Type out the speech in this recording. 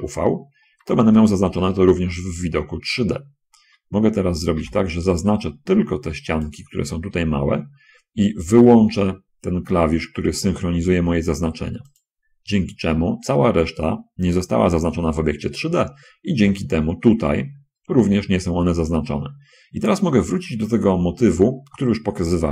UV, to będę miał zaznaczone to również w widoku 3D. Mogę teraz zrobić tak, że zaznaczę tylko te ścianki, które są tutaj małe i wyłączę ten klawisz, który synchronizuje moje zaznaczenia. Dzięki czemu cała reszta nie została zaznaczona w obiekcie 3D i dzięki temu tutaj również nie są one zaznaczone. I teraz mogę wrócić do tego motywu, który już pokazywałem.